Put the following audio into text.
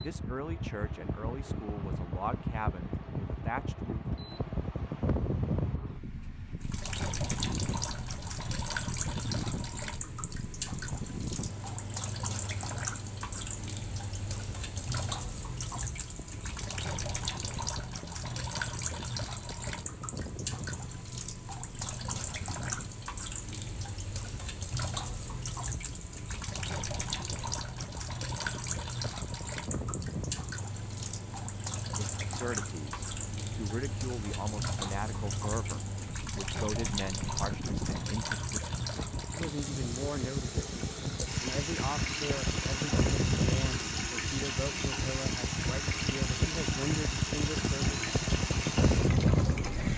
This early church and early school was a log cabin with a thatched roof. To ridicule the almost fanatical fervor which goaded men to harshness and inconsistency. It was even more notable. And every officer, every man, Torpedo Boat Flotilla has the right to feel that he has rendered distinguished service